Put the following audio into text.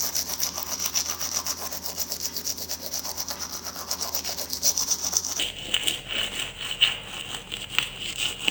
(no speech)